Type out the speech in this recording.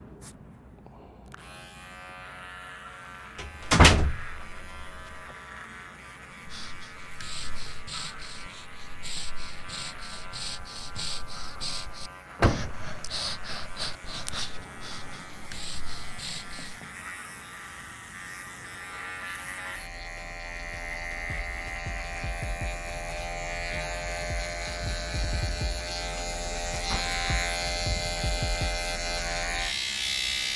(no speech)